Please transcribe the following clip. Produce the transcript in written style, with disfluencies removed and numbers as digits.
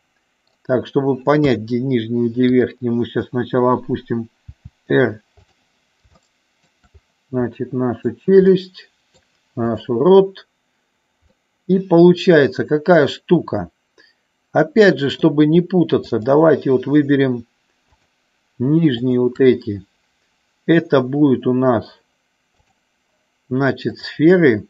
Так, чтобы понять, где нижний, где верхний, мы сейчас сначала опустим значит, нашу челюсть, наш рот. И получается, какая штука. Опять же, чтобы не путаться, давайте вот выберем нижние вот эти. Это будет у нас, значит, сферы.